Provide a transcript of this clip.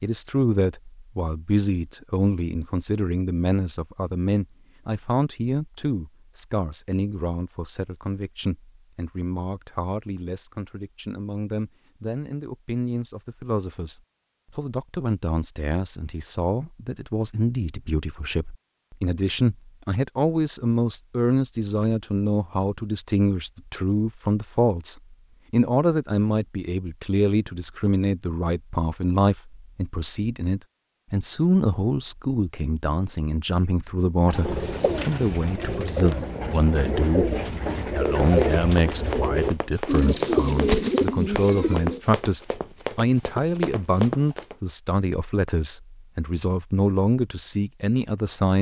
It is true that, while busied only in considering the manners of other men, I found here, too, scarce any ground for settled conviction, and remarked hardly less contradiction among them than in the opinions of the philosophers. For the doctor went downstairs, and he saw that it was indeed a beautiful ship. In addition, I had always a most earnest desire to know how to distinguish the true from the false, in order that I might be able clearly to discriminate the right path in life, and proceed in it. And soon a whole school came dancing and jumping through the water, on their way to Brazil. When they do, their long hair makes quite a different sound. To the control of my instructors, I entirely abandoned the study of letters, and resolved no longer to seek any other sign